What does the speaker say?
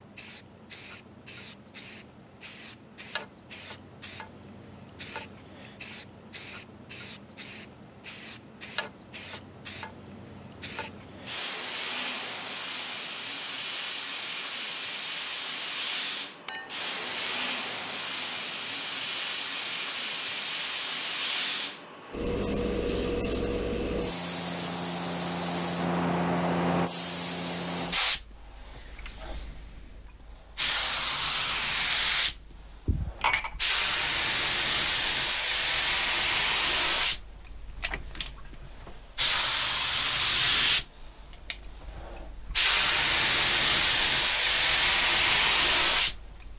(no speech)